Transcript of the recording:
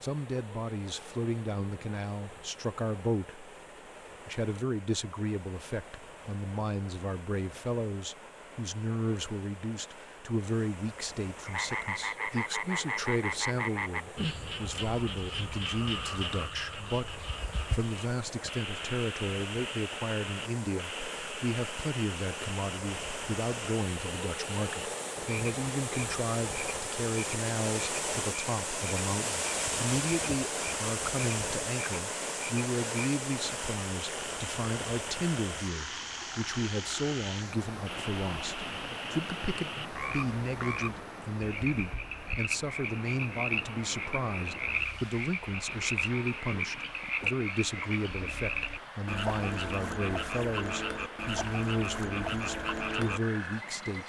Some dead bodies floating down the canal struck our boat, which had a very disagreeable effect on the minds of our brave fellows, whose nerves were reduced to a very weak state from sickness. The exclusive trade of sandalwood was valuable and convenient to the Dutch, but from the vast extent of territory lately acquired in India, we have plenty of that commodity without going to the Dutch market. They have even contrived to carry canals to the top of a mountain. Immediately on our coming to anchor, we were agreeably surprised to find our tinder here, which we had so long given up for lost. Could the picket be negligent in their duty, and suffer the main body to be surprised, the delinquents are severely punished, a very disagreeable effect on the minds of our brave fellows, whose nerves were reduced to a very weak state